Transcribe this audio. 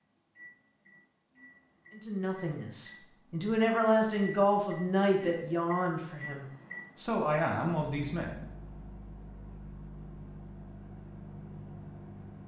Into nothingness, into an everlasting gulf of night that yawned for him. So I am of these men.